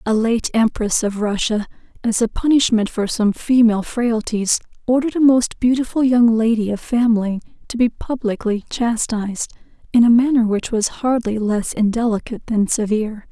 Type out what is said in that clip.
a late empress of Russia, as a punishment for some female frailties, ordered a most beautiful young lady of family to be publicly chastised, in a manner which was hardly less indelicate than severe.